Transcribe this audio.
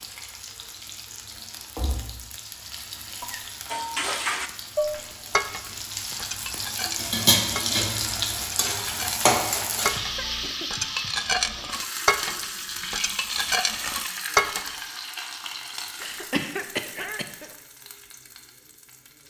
(no speech)